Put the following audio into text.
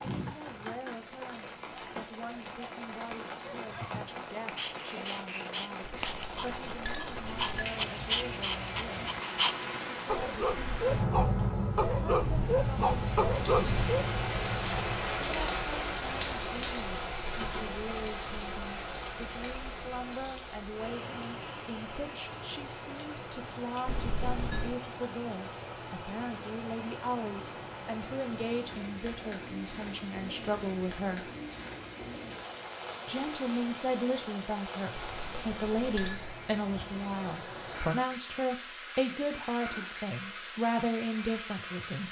How rare occurrence that one's disembodied spirit at death should wander about! But even this is not very agreeable or good. To fall between worlds, how can the trouble terminate? Perhaps some kind of dream is the weary kingdom, between slumber and waking, in which she seemed to fly to some beautiful bird, apparently Lady Aoi, and to engage in bitter contention and struggle with her. Gentlemen said little about her, but the ladies, in a little while, pronounced her a good hearted thing, rather indifferent looking,